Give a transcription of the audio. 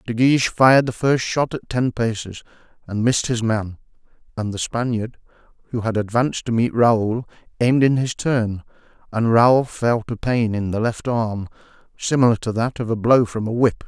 De Guiche fired the first shot at 10 paces, and missed his man, and the Spaniard, who had advanced to meet Raoul, aimed in his turn, and Raoul felt a pain in the left arm, similar to that of a blow from a whip.